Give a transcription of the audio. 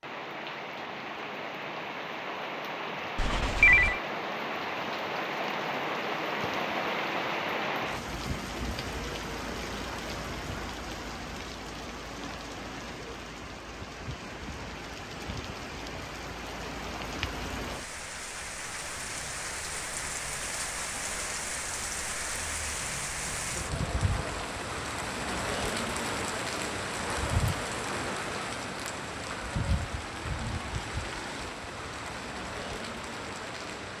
(no speech)